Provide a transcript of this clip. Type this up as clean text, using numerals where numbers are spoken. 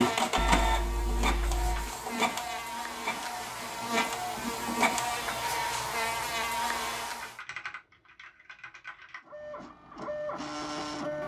(no speech)